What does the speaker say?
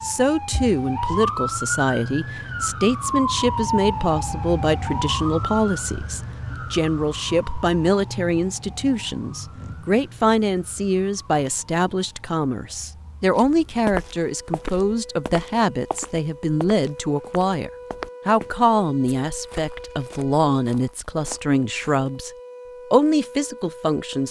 So too in political society, statesmanship is made possible by traditional policies, generalship by military institutions, great financiers by established commerce. Their only character is composed of the habits they have been led to acquire. How calm the aspect of the lawn and its clustering shrubs. Only physical functions